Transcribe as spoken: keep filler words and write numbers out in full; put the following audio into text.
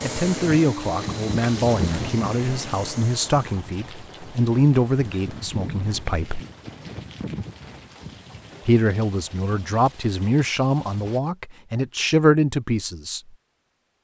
At ten thirty o'clock old man Ballinger came out of his house in his stocking feet and leaned over the gate, smoking his pipe. Peter Hildesmuller dropped his meerschaum on the walk, and it shivered into pieces.